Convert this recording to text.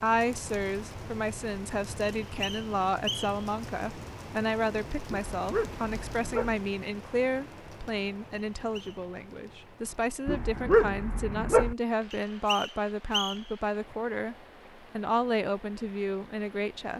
I, sirs, for my sins have studied canon law at Salamanca, and I rather pique myself on expressing my mean in clear, plain, and intelligible language. The spices of different kinds did not seem to have been bought by the pound but by the quarter, and all lay open to view in a great chest.